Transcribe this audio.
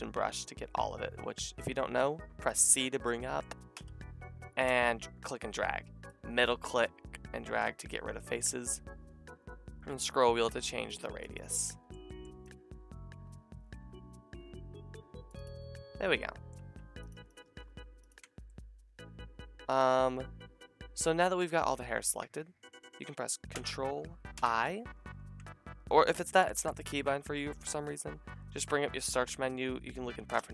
and brush to get all of it, which if you don't know, press C to bring up and click and drag. Middle click and drag to get rid of faces, and scroll wheel to change the radius. There we go. So now that we've got all the hair selected, you can press Control-I, or if it's not the keybind for you for some reason, just bring up your search menu. You can look in preferences.